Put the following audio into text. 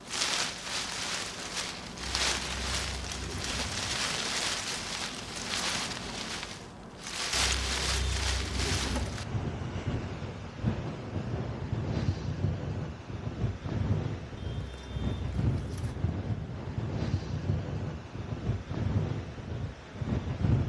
(no speech)